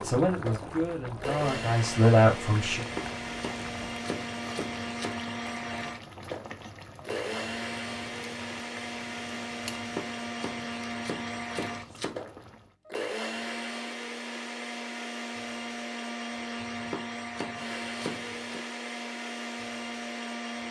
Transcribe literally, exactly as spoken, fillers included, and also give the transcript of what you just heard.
So when it was good and dark, I slid out from shore.